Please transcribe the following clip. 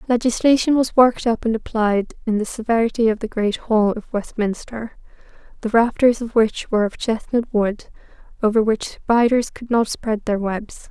Legislation was worked up and applied in the severity of the Great Hall of Westminster, the rafters of which were of chestnut wood, over which spiders could not spread their webs.